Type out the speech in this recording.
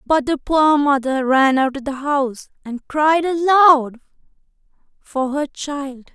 But the poor mother ran out of the house and cried aloud for her child.